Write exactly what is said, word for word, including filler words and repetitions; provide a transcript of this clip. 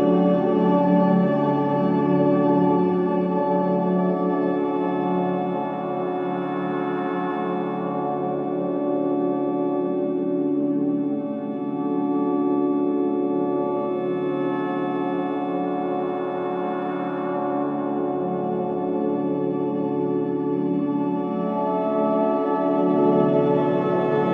(no speech)